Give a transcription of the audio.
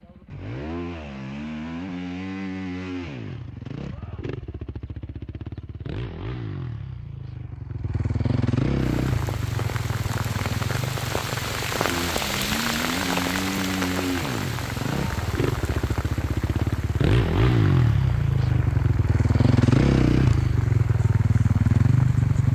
(no speech)